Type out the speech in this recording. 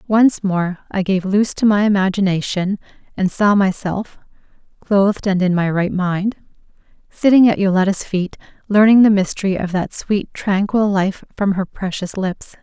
Once more I gave loose to my imagination and saw myself, clothed and in my right mind, sitting at Yoletta's feet, learning the mystery of that sweet, tranquil life from her precious lips.